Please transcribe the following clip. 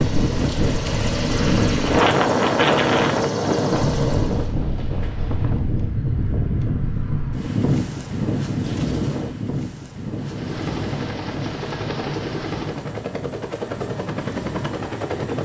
(no speech)